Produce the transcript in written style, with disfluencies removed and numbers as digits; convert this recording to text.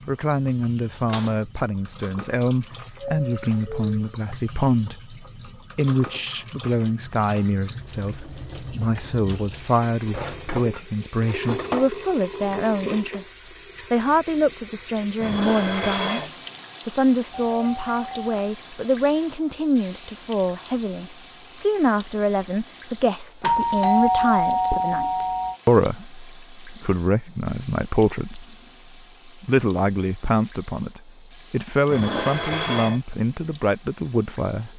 reclining under Farmer Puddingstone's elm and looking upon the glassy pond, in which the glowing sky mirrors itself, my soul was fired with poetic inspiration. They were full of their own interests. They hardly looked at the stranger in the morning garment. The thunderstorm passed away, but the rain continued to fall heavily. Soon after 11, the guests at the inn retired for the night. Laura could recognize my portrait. Little Ugly pounced upon it. It fell in a crumpled lump into the bright little wood fire